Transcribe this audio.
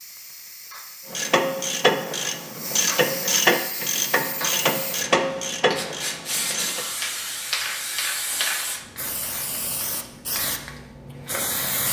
(no speech)